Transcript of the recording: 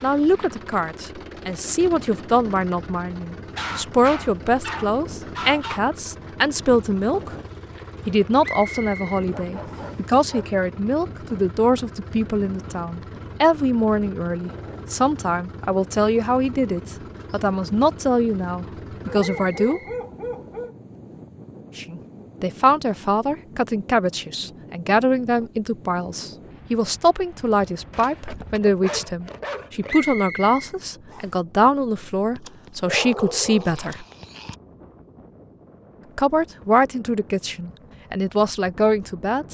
Now look at the cards and see what you've done by not minding. Spoiled your best clothes and cats and spilled the milk? He did not often have a holiday, because he carried milk to the doors of the people in the town, every morning early. Sometime I will tell you how he did it, but I must not tell you now, because if I do... They found their father cutting cabbages and gathering them into piles. He was stopping to light his pipe when they reached him. She put on her glasses and got down on the floor so she could see better. A cupboard right into the kitchen, and it was like going to bed